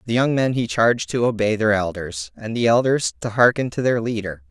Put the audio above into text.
The young men he charged to obey their elders, and the elders to hearken to their leader.